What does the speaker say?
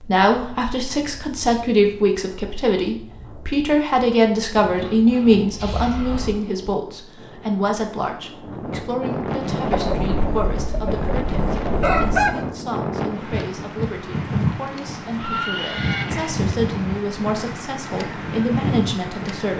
Now, after 6 consecutive weeks of captivity, Peter had again discovered a new means of unloosing his bolts, and was at large, exploring the tapestried forest of the curtains and singing songs in praise of liberty from cornice and picture rail. His successor certainly was more successful in the management of the servants.